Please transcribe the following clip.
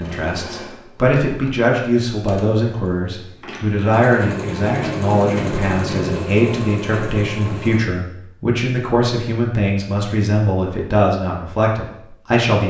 interests, but if it be judged useful by those inquirers who desire an exact knowledge of the past as an aid to the interpretation of the future, which in the course of human things must resemble if it does not reflect it, I shall be